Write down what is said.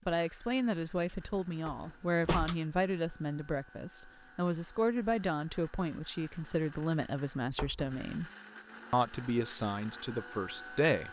but I explained that his wife had told me all, whereupon he invited us men to breakfast, and was escorted by Don to a point which he considered the limit of his master's domain. Ought to be assigned to the first day.